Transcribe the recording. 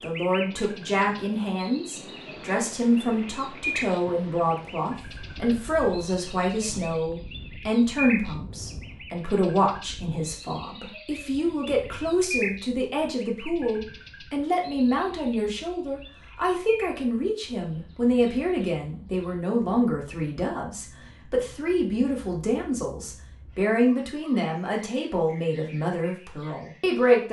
The Lord took Jack in hands, dressed him from top to toe in broadcloth, and frills as white as snow, and turn-pumps, and put a watch in his fob. "If you will get closer to the edge of the pool, and let me mount on your shoulder, I think I can reach him." When they appeared again, they were no longer 3 doves, but 3 beautiful damsels, bearing between them a table made of mother of pearl. "Daybreak,